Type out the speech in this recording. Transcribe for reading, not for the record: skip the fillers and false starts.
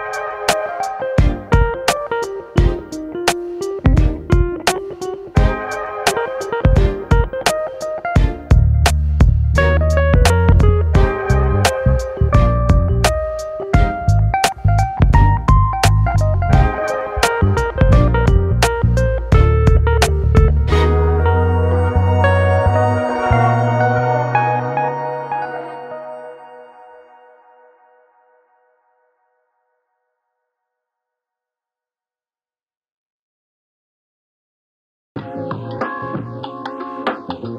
(no speech)